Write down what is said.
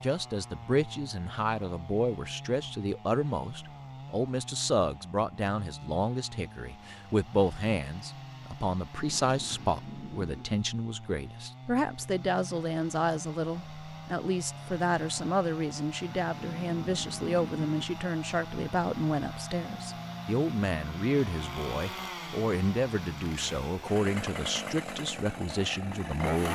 Just as the breeches and hide of the boy were stretched to the uttermost, old Mr. Suggs brought down his longest hickory with both hands upon the precise spot where the tension was greatest. Perhaps they dazzled Anne's eyes a little. At least, for that or some other reason, she dabbed her hand viciously over them as she turned sharply about and went upstairs. The old man reared his boy, or endeavored to do so according to the strictest requisitions of the moral